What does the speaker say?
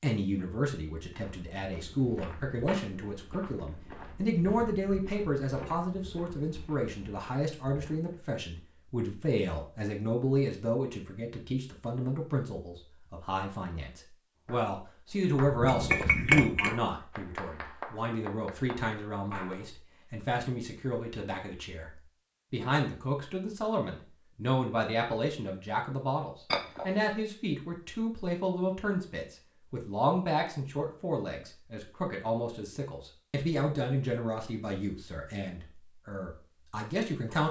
Any university which attempted to add a school of percolation to its curriculum and ignored the daily papers as a positive source of inspiration to the highest artistry in the profession would fail as ignobly as though it should forget to teach the fundamental principles of high finance. "Well, see that whoever else is, you are not," he retorted, winding the rope 3 times around my waist and fastening me securely to the back of the chair. Behind the cook stood the cellarman, known by the appellation of Jack of the Bottles, and at his feet were 2 playful little turnspits, with long backs and short forelegs, as crooked almost as sickles. "Can't be outdone in generosity by you, sir, and I guess you can count